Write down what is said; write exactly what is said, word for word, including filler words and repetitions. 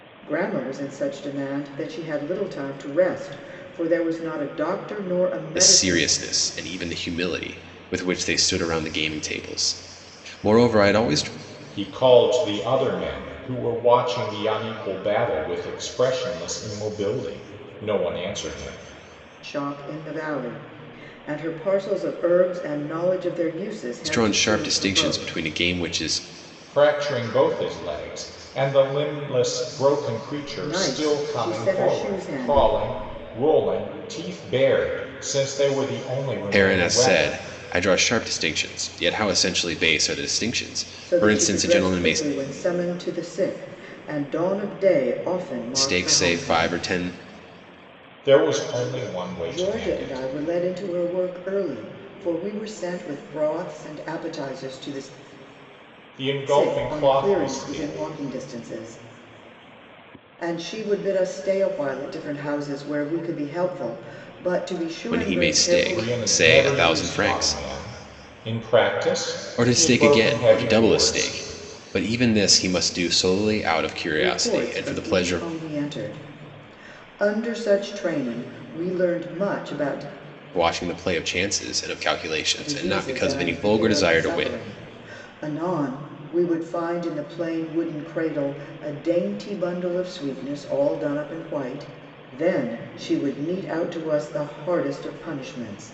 Grandma was in such demand that she had little time to rest, for there was not a doctor nor a medicine. The seriousness and even the humility with which they stood around the gaming tables. Moreover, I had always... He called to the other men who were watching the unequal battle with expressionless immobility. No one answered him. Shop in the valley, and her parcels of herbs and knowledge of their uses... He's drawn sharp distinctions between a game which is... fracturing both his legs, and the limbless, broken creature nice. still coming forward, crawling, rolling, teeth bared, since they were the only remaining Aaron has said, I draw sharp distinctions, yet how essentially base are the distinctions? So For instance, a gentleman may... when summoned to the sick, and dawn of day often stakes, say, five or ten... There was only one way to Georgia and I were led into her work early, for we were sent with broths and appetizers to the... The engulfing cloth was within walking distances, and she would bid us stay a while at different houses where we could be helpful, but to be sure when he may stake, say, a thousand francs. In practice, or to stake again, or to double his stake. But even this he must do solely out of curiosity and for the pleasure of... We entered. Under such training, we learned much about watching the play of chances and of calculations, and not because of any vulgar desire to win. Anon, we would find in the plain wooden cradle a dainty bundle of sweetness, all done up in white. Then she would mete out to us the hardest of punishments.